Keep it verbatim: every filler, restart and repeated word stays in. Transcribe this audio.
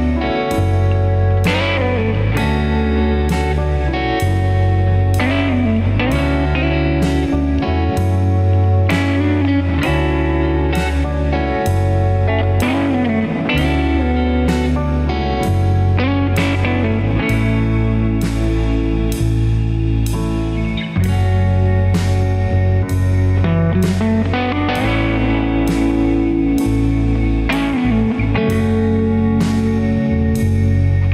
(no speech)